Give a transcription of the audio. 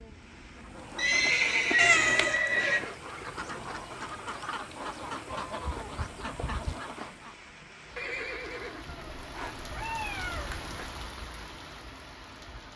(no speech)